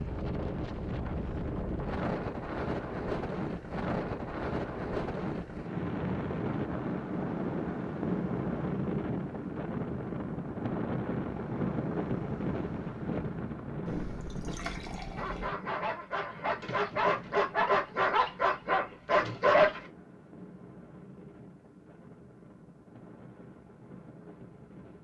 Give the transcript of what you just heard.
(no speech)